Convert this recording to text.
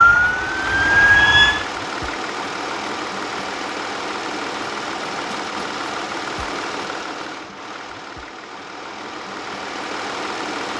(no speech)